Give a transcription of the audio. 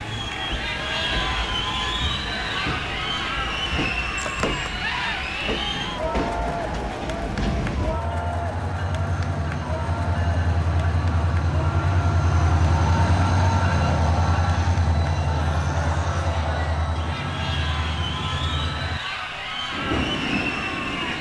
(no speech)